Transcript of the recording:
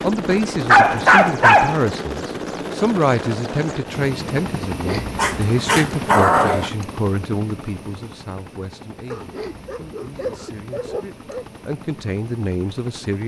On the basis of the preceding comparisons, some writers attempt to trace tentatively the history of the folk tradition current among the peoples of southwestern Asia from the Assyrian script and contain the names of Assyrian